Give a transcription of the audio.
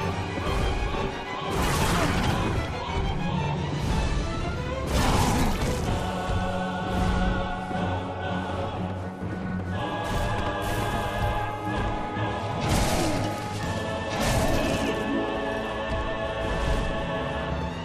(no speech)